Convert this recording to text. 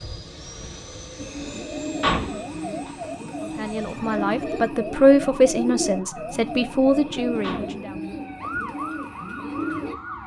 Companion of my life, but the proof of his innocence, said before the jury, which